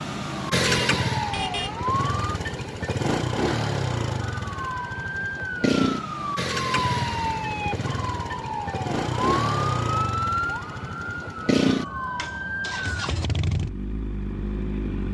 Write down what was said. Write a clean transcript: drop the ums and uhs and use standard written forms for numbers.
(no speech)